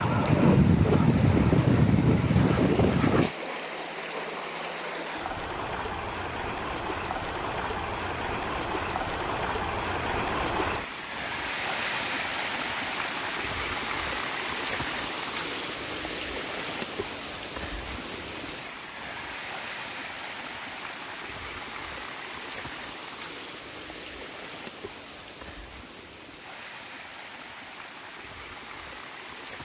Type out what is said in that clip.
(no speech)